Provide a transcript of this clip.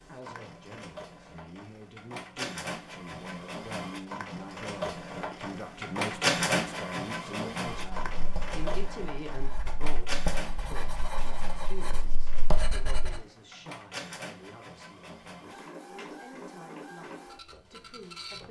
As with Jenny, did not do that for a while. I conducted most of the experiments in the house. In Italy and abroad, humans, the robin is as shy as any other small. Any time of life to prove